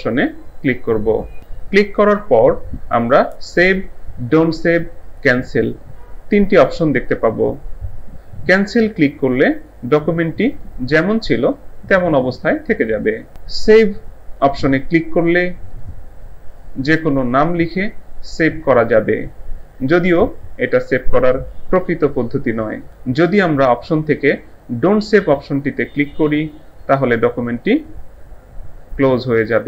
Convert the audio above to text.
অপশনে ক্লিক করব। ক্লিক করার পর আমরা সেভ, ডোন্ট সেভ, ক্যান্সেল তিনটি অপশন দেখতে পাবো। ক্যান্সেল ক্লিক করলে ডকুমেন্টটি যেমন ছিল তেমন অবস্থায় থেকে যাবে। সেভ অপশনে ক্লিক করলে যে কোনো নাম লিখে সেভ করা যাবে, যদিও এটা সেভ করার প্রকৃত পদ্ধতি নয়। যদি আমরা অপশন থেকে ডোন্ট সেভ অপশনটিতে ক্লিক করি তাহলে ডকুমেন্টটি ক্লোজ হয়ে যাবে।